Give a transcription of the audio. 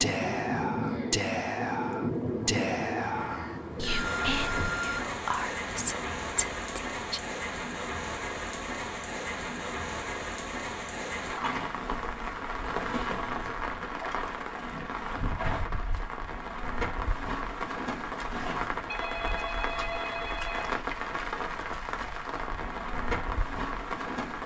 (no speech)